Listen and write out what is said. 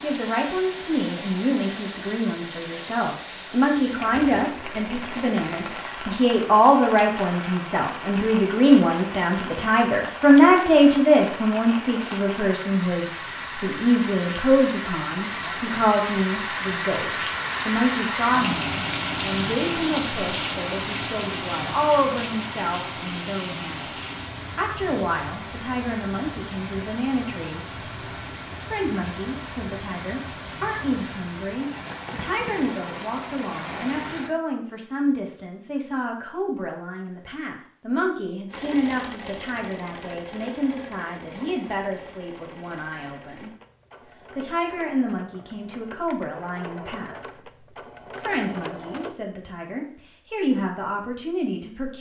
Give the ripe ones to me, and you may keep the green ones for yourself." The monkey climbed up and picked the bananas, but he ate all the ripe ones himself and threw the green ones down to the tiger. From that day to this, when one speaks of a person who has been easily imposed upon, he calls him the goat. The monkey saw him and gave him a push so that he spilled blood all over himself, and so he had it. After a while, the tiger and the monkey came to the banana tree. "Friend monkey," said the tiger, "aren't you hungry?" The tiger and the goat walked along, and after going for some distance they saw a cobra lying in the path. The monkey had seen enough of the tiger that day to make him decide that he had better sleep with one eye open. The tiger and the monkey came to a cobra lying in the path. "Friend monkey," said the tiger, "here you have the opportunity to procure